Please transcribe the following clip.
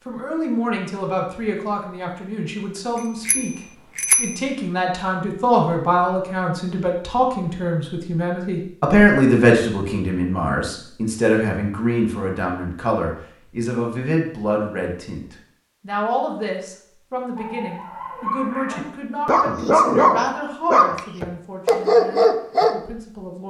From early morning till about 3 o'clock in the afternoon, she would seldom speak, it taking that time to thaw her, by all accounts, into but talking terms with humanity. Apparently the vegetable kingdom in Mars, instead of having green for a dominant color, is of a vivid blood-red tint. Now all of this, from the beginning, the good merchant could not but consider rather hard for the unfortunate man, the principle of